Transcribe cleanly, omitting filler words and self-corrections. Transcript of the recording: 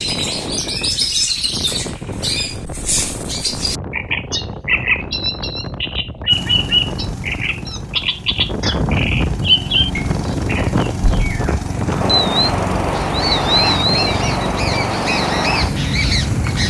(no speech)